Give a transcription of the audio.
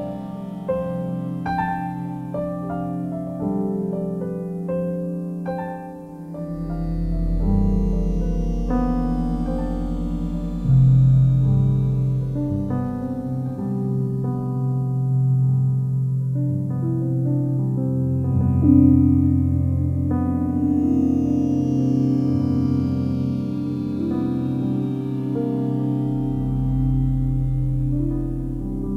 (no speech)